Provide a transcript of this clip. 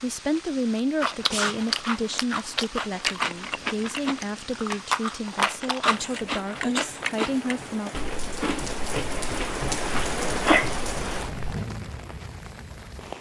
We spent the remainder of the day in a condition of stupid lethargy, gazing after the retreating vessel until the darkness, hiding her from our...